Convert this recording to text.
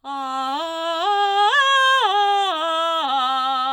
(no speech)